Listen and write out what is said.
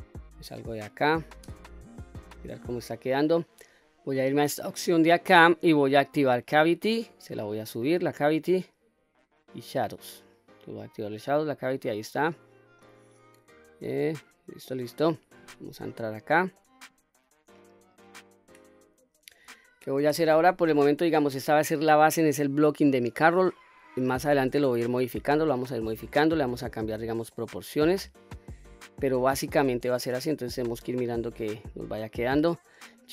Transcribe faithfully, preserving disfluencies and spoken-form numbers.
Salgo de acá. Mirad cómo está quedando. Voy a irme a esta opción de acá y voy a activar Cavity. Se la voy a subir, la Cavity. Y Shadows. Voy a activar el Shadows, la Cavity, ahí está. Eh, listo, listo. Vamos a entrar acá. ¿Qué voy a hacer ahora? Por el momento, digamos, esta va a ser la base, es el blocking de mi carro. Y más adelante lo voy a ir modificando, lo vamos a ir modificando. Le vamos a cambiar, digamos, proporciones. Pero básicamente va a ser así, entonces tenemos que ir mirando que nos vaya quedando.